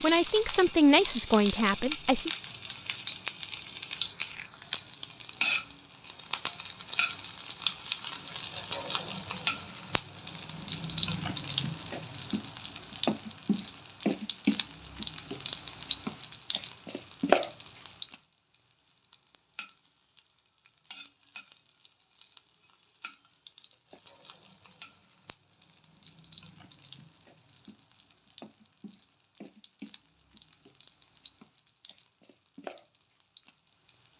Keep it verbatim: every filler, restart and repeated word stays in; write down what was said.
When I think something nice is going to happen, I see...